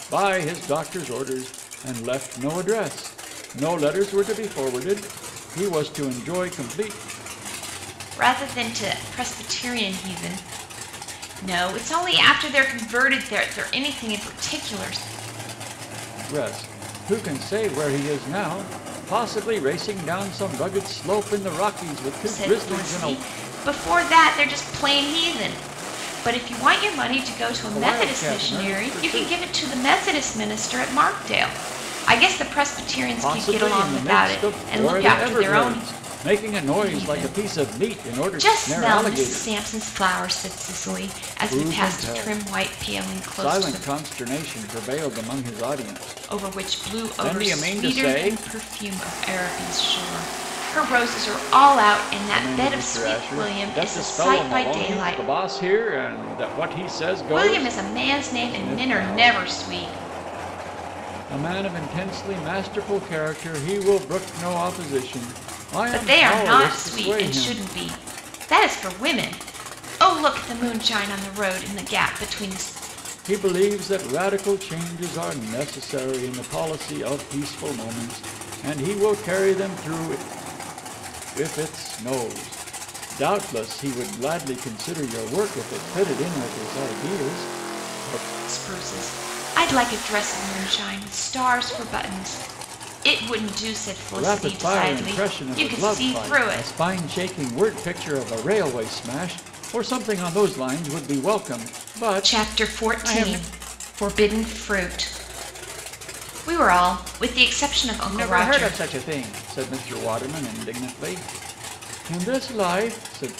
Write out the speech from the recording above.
by his doctor's orders and left no address. No letters were to be forwarded. He was to enjoy complete... Rather than to Presbyterian heathen. No, it's only after they're converted that they're anything in particulars. Rest. Who can say where he is now? Possibly racing down some rugged slope in the Rockies with two grizzlies and a... Before that, they're just plain heathen. But if you want your money to go to a Methodist missionary, you can give it to the Methodist minister at Markdale. I guess the Presbyterians can get along without it and look after their own... Making a noise like a piece of meat in order to snare alligators. Just smell Mrs. Sampson's flowers, said Cicely, as we passed a trim white paling close to Silent consternation prevailed among his audience, over which blew odors sweeter than perfume of Araby's shore. Her roses are all out, and that bed of sweet William is a sight by daylight. The boss here, and that what he says goes. William is a man's name, and men are never sweet. A man of intensely masterful character, he will brook no opposition. But they are not sweet and shouldn't be. That is for women. Oh, look at the moonshine on the road in the gap between the... He believes that radical changes are necessary in the policy of peaceful moments, and he will carry them through if it snows. Doubtless, he would gladly consider your work if it fitted in with his ideas. Spruces. I'd like a dress of moonshine with stars for buttons. It wouldn't do, said Felicity decidedly. You could see through it. A spine-shaking word picture of a railway smash, or something on those lines, would be welcome, but... Chapter 14. Forbidden Fruit. We were all, with the exception of Uncle Roger. Never heard of such a thing, said Mr. Waterman indignantly. In this life, said